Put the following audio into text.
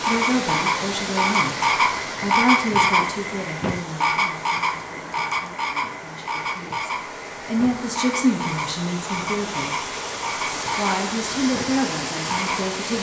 There's no back. Where should I land? My gratitude is about 2 feet above grade level, like 2.5 feet above the platform at Friendship Retreats. And yet this gypsy information makes me fearful. Why, these timber paragons I take go for